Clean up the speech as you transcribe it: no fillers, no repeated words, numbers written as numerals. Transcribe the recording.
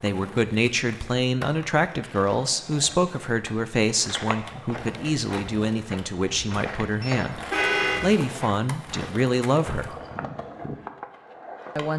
They were good-natured, plain, unattractive girls who spoke of her to her face as one who could easily do anything to which she might put her hand. Lady Fawn did really love her.